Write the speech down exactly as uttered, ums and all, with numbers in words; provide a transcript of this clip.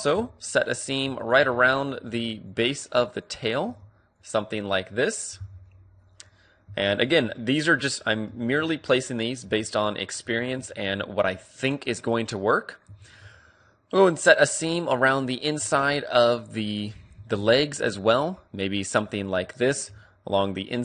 So set a seam right around the base of the tail, something like this. And again, these are just, I'm merely placing these based on experience and what I think is going to work. We'll go and set a seam around the inside of the, the legs as well, maybe something like this along the inside.